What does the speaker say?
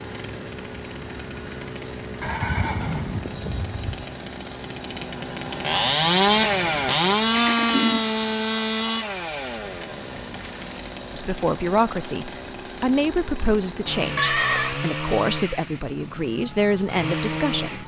Before bureaucracy, a neighbor proposes the change, and of course, if everybody agrees, there is an end of discussion.